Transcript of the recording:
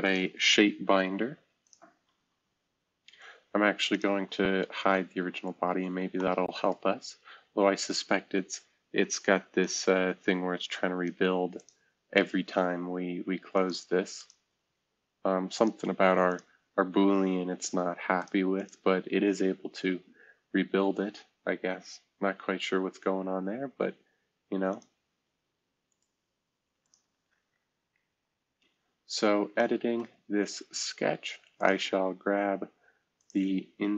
a shape binder. I'm actually going to hide the original body, and maybe that'll help us. Although I suspect it's got this thing where it's trying to rebuild every time we close this. Something about our Boolean it's not happy with, but it is able to rebuild it, I guess. Not quite sure what's going on there, but you know. So editing this sketch, I shall grab the